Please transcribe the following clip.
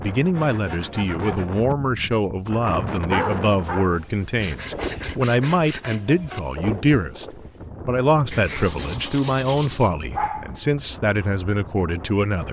beginning my letters to you with a warmer show of love than the above word contains, when I might and did call you dearest. But I lost that privilege through my own folly, and since that it has been accorded to another.